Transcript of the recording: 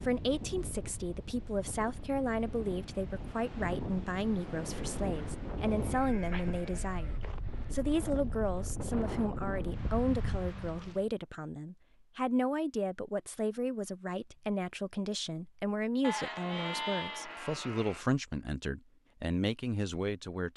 For in 1860, the people of South Carolina believed they were quite right in buying Negroes for slaves, and in selling them when they desired. So these little girls, some of whom already owned a colored girl who waited upon them, had no idea but what slavery was a right and natural condition, and were amused at Eleanor's words. Fussy little Frenchman entered, and making his way to where